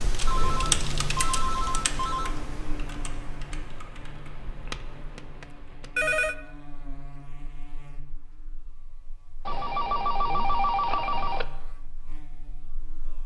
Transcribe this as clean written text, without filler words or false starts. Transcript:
(no speech)